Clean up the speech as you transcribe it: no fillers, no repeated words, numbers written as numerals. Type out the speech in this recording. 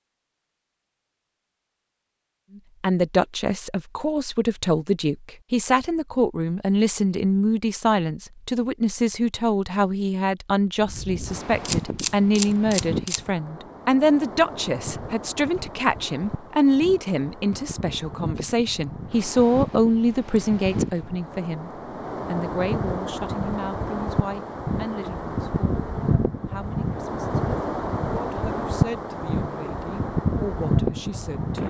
And the Duchess, of course, would have told the Duke. He sat in the courtroom and listened in moody silence to the witnesses who told how he had unjustly suspected and nearly murdered his friend. And then the Duchess had striven to catch him and lead him into special conversation. He saw only the prison gates opening for him, and the grey walls shutting him out from his wife and little ones for how many Christmases? What have you said to the young lady, or what has she said to you?